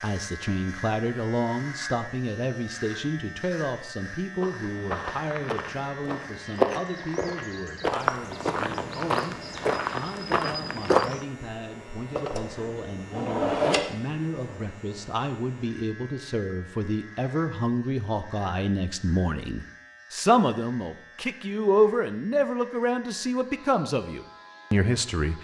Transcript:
As the train clattered along, stopping at every station to trail off some people who were tired of traveling for some other people who were tired of staying at home, I got out my writing pad, pointed a pencil, and wondered what manner of breakfast I would be able to serve for the ever-hungry Hawkeye next morning. Some of them will kick you over and never look around to see what becomes of you. In your history,